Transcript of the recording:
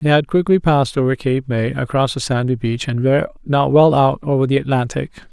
They had quickly passed over Cape May, across a sandy beach, and were now well out over the Atlantic.